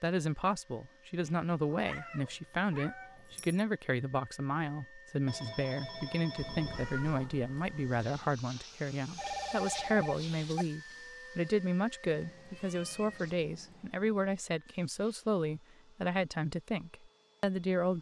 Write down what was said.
That is impossible. She does not know the way, and if she found it, she could never carry the box a mile, said Mrs. Bear, beginning to think that her new idea might be rather a hard one to carry out. That was terrible, you may believe, but it did me much good, because it was sore for days, and every word I said came so slowly that I had time to think, said the dear old